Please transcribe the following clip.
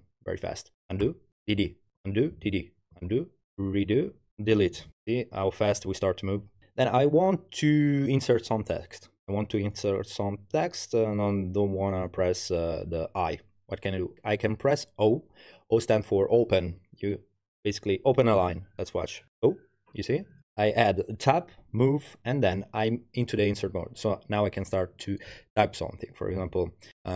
very fast. Undo, DD, undo, DD, undo, redo, delete. See how fast we start to move? Then I want to insert some text. I don't want to press the I. What can I do? I can press O. O stands for open. You basically open a line. Let's watch. Oh, you see? I add tab, move, and then I'm into the insert mode. So now I can start to type something. For example,